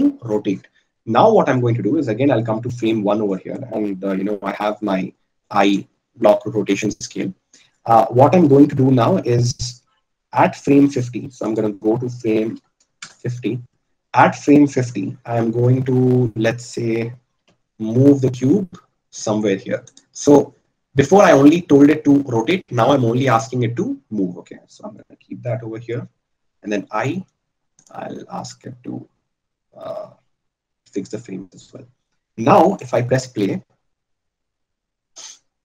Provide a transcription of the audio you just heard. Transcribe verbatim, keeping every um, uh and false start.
rotate. Now what I'm going to do is, again, I'll come to frame one over here, and uh, you know, I have my I block rotation scale. Uh, what I'm going to do now is at frame fifty, so I'm going to go to frame fifty. At frame fifty, I'm going to, let's say, move the cube somewhere here. So before I only told it to rotate, now I'm only asking it to move. Okay, so I'm going to keep that over here, and then I, I'll ask it to uh, fix the frame as well. Now, if I press play,